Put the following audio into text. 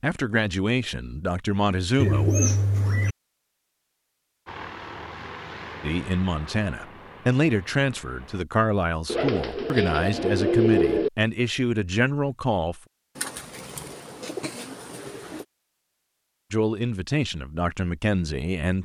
After graduation, Dr. Montezuma in Montana, and later transferred to the Carlisle School, organized as a committee, and issued a general call for invitation of Dr. Mackenzie and